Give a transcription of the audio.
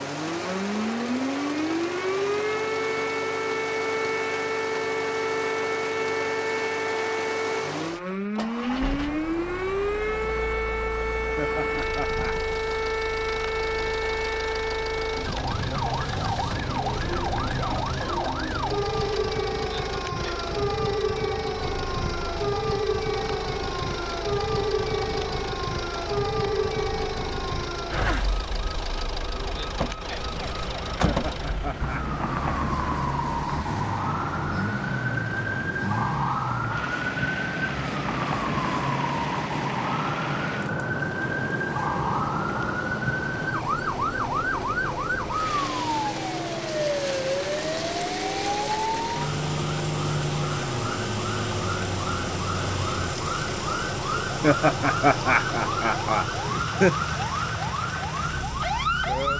(no speech)